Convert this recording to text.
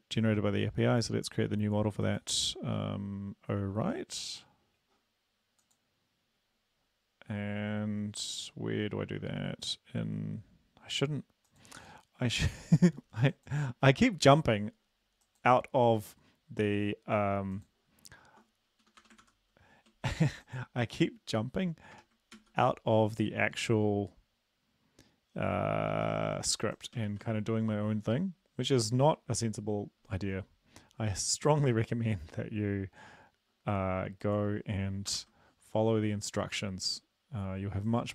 generated by the API. So let's create the new model for that. All right. And where do I do that? I keep jumping out of the I keep jumping out of the actual script and kind of doing my own thing, which is not a sensible idea. I strongly recommend that you go and follow the instructions. You'll have much